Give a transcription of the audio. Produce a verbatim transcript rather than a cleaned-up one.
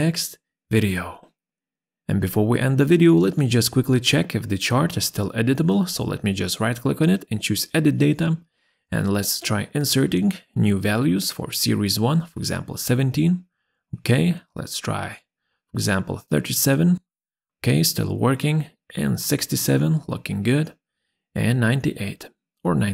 next video. And before we end the video, let me just quickly check if the chart is still editable. So let me just right click on it and choose edit data. And let's try inserting new values for series one, for example, seventeen. Okay, let's try, for example, thirty-seven. Okay, still working. And sixty-seven, looking good. And ninety-eight or ninety.